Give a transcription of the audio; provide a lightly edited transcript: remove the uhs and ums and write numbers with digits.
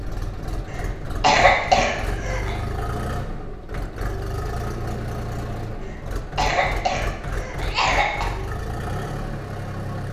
(no speech)